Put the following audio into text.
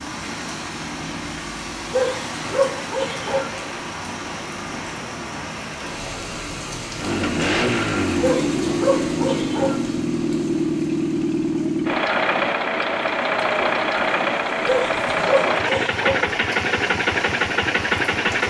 (no speech)